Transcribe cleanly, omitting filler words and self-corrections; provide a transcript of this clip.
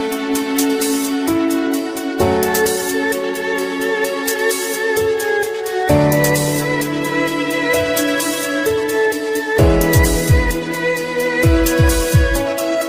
(no speech)